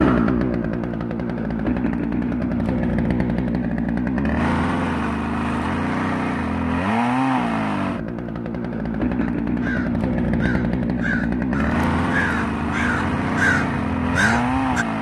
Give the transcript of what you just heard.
(no speech)